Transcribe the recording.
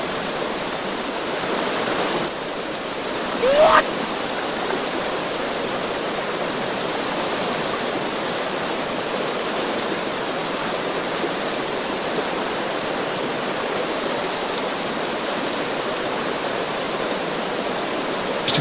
What?